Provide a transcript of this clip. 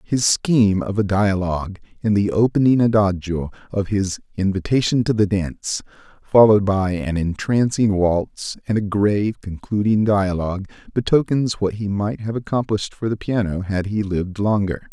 His scheme of a dialogue in the opening adagio of his Invitation to the Dance, followed by an entrancing waltz and a grave concluding dialogue, betokens what he might have accomplished for the piano had he lived longer.